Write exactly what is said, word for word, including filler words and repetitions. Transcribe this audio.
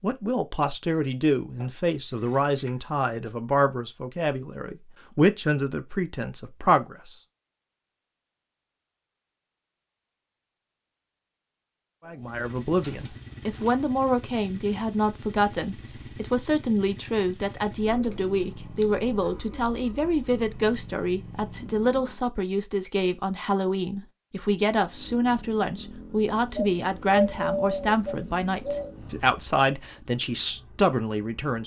What will posterity do in face of the rising tide of a barbarous vocabulary, which, under the pretence of progress, quagmire of oblivion? If when the morrow came they had not forgotten, it was certainly true that at the end of the week they were able to tell a very vivid ghost story at the little supper Eustace gave on Halloween. If we get up soon after lunch, we ought to be at Grantham or Stamford by night. Outside, then she stubbornly returns